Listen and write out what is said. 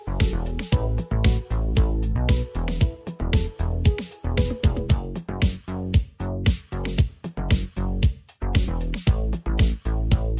(no speech)